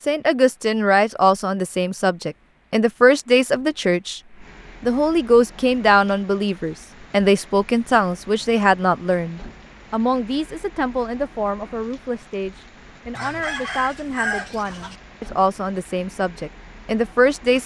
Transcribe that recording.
St. Augustine writes also on the same subject. In the first days of the Church, the Holy Ghost came down on believers, and they spoke in tongues which they had not learned. Among these is a temple in the form of a roofless stage, in honor of the 1,000-handed Juana. It's also on the same subject. In the first days